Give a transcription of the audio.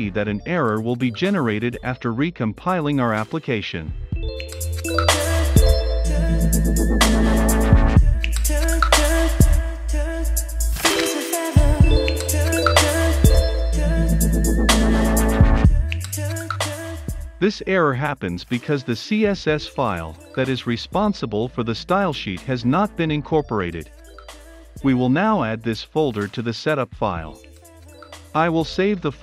that an error will be generated after recompiling our application. This error happens because the CSS file that is responsible for the style sheet has not been incorporated. We will now add this folder to the setup file. I will save the